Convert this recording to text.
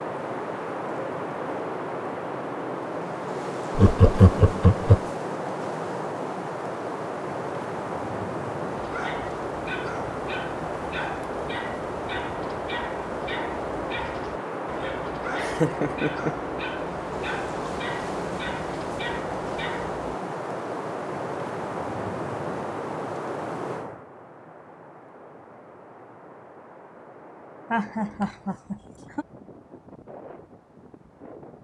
(no speech)